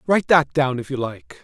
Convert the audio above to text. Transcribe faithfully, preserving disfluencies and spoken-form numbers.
Write that down if you like.